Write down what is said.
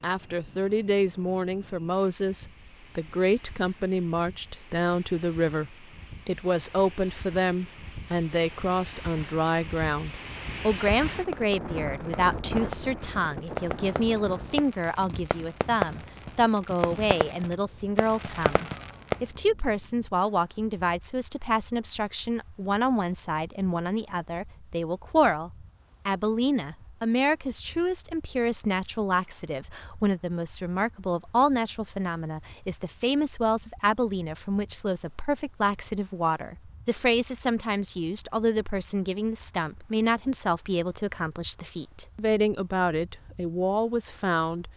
After 30 days' mourning for Moses, the great company marched down to the river. It was opened for them, and they crossed on dry ground. "O Graham for the graybeard, without tooths or tongue, if you'll give me a little finger, I'll give you a thumb. Thumb'll go away, and little finger'll come." If two persons while walking divide so as to pass an obstruction, one on one side and one on the other, they will quarrel. AbilenA, America's truest and purest natural laxative, one of the most remarkable of all natural phenomena, is the famous wells of AbilenA, from which flows a perfect laxative water. The phrase is sometimes used, although the person giving the stump may not himself be able to accomplish the feat. Excavating about it, a wall was found